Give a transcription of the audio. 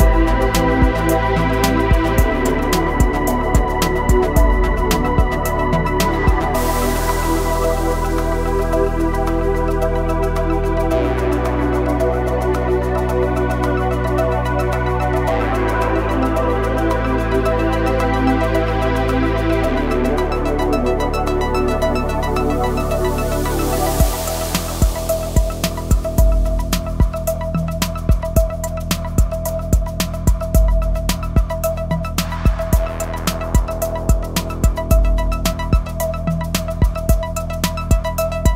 (no speech)